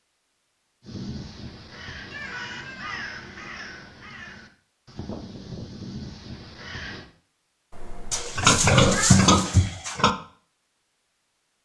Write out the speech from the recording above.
(no speech)